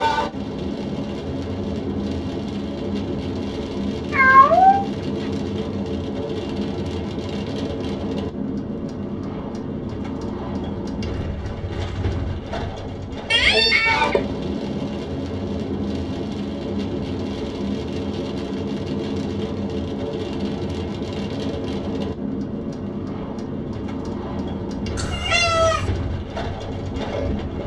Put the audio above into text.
(no speech)